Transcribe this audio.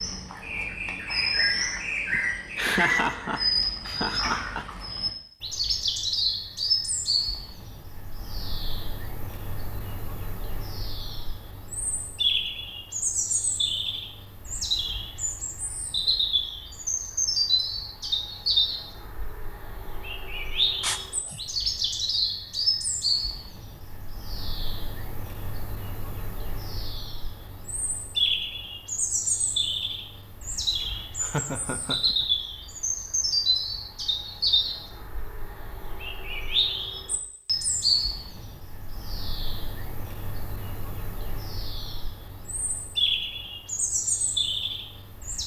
(no speech)